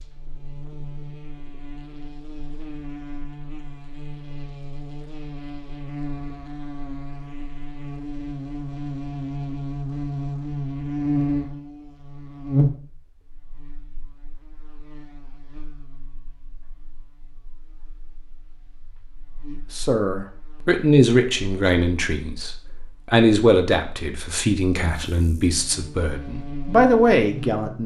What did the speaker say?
Sir. Britain is rich in grain and trees, and is well adapted for feeding cattle and beasts of burden. By the way, gallant